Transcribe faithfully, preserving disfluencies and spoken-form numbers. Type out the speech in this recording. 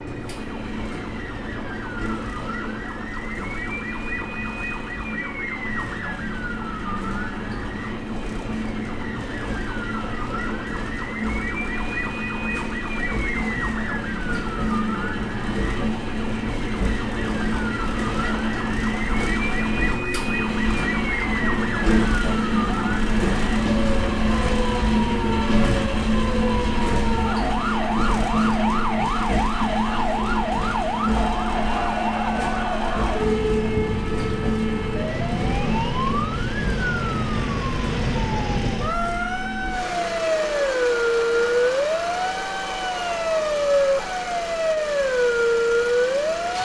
(no speech)